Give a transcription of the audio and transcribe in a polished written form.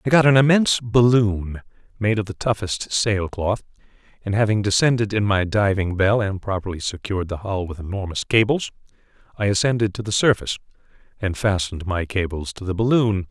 I got an immense balloon made of the toughest sailcloth, and having descended in my diving bell and properly secured the hull with enormous cables, I ascended to the surface and fastened my cables to the balloon,